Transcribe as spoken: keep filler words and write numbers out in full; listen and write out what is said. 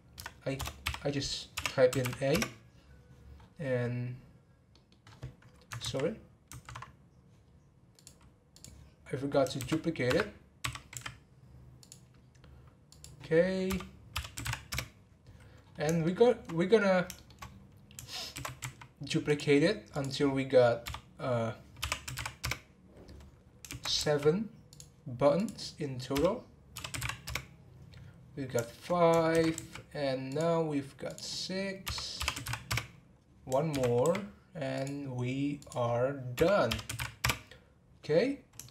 I, I just type in A and sorry, I forgot to duplicate it. Okay, and we got we're gonna duplicate it until we got uh, seven buttons in total. We've got five, and now we've got six. One more, and we are done. Okay,